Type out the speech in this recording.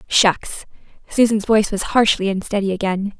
Shucks. Susan's voice was harshly unsteady again.